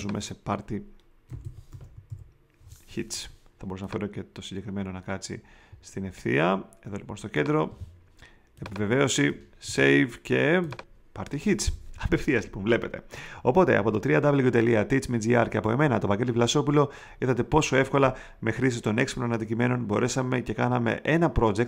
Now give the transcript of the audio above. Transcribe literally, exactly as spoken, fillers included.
Ζούμε σε party hits. Θα μπορούσα να φέρω και το συγκεκριμένο να κάτσει στην ευθεία. Εδώ λοιπόν στο κέντρο. Επιβεβαίωση, save και party hits. Απευθείας λοιπόν, βλέπετε. Οπότε από το double-u double-u double-u τελεία teach me τζι αρ και από εμένα, τον Βαγγέλη Βλασόπουλο, είδατε πόσο εύκολα με χρήση των έξυπνων αντικειμένων μπορέσαμε και κάναμε ένα project